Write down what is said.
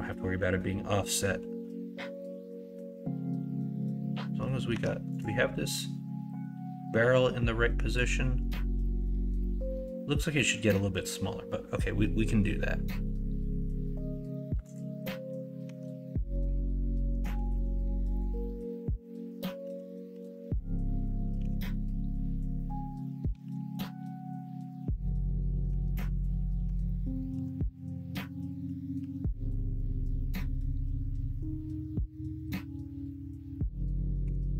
I have to worry about it being offset. As long as we got, do we have this barrel in the right position? Looks like it should get a little bit smaller, but okay, we can do that.